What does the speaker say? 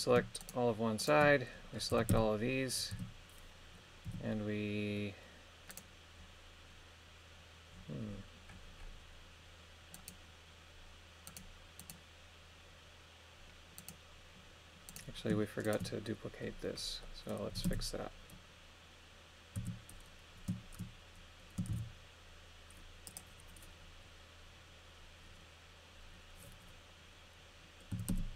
select all of one side, we select all of these, and we actually we forgot to duplicate this, so let's fix that.